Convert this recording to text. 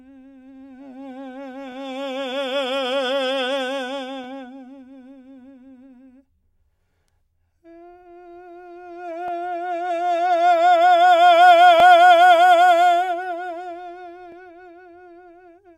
(no speech)